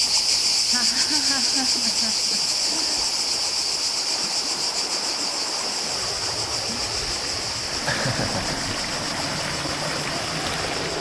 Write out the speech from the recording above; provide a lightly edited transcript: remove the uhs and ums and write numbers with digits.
(no speech)